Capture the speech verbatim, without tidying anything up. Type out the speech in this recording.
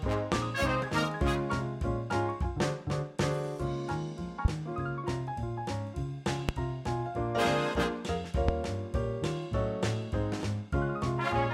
(no speech)